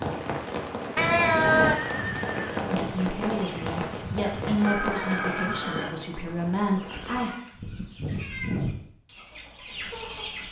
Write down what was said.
The competitive one, yet a more personification of the superior man.